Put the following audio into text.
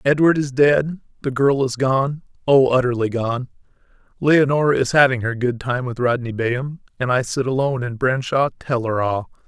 Edward is dead. The girl is gone. Oh, utterly gone. Leonora is having her good time with Rodney Bayham, and I sit alone in Branshaw Teleragh.